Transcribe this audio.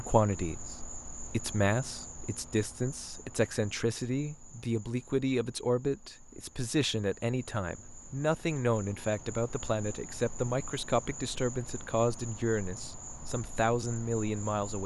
quantities: its mass, its distance, its eccentricity, the obliquity of its orbit, its position at any time. Nothing known, in fact, about the planet except the microscopic disturbance it caused in Uranus, some 1,000 million miles away.